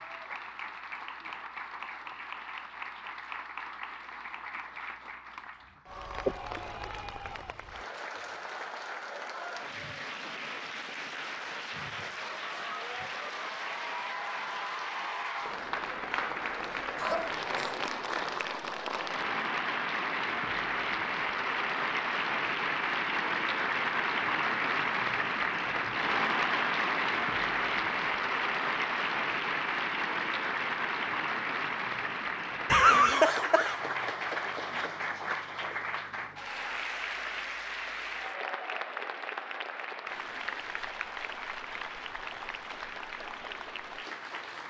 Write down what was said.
(no speech)